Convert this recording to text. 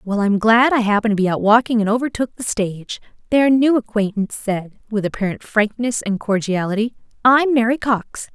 "Well, I'm glad I happened to be out walking and overtook the stage," their new acquaintance said, with apparent frankness and cordiality. "I'm Mary Cox.